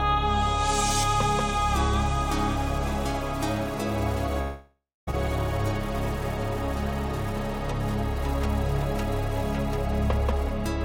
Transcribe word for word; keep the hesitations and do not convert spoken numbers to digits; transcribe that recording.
(no speech)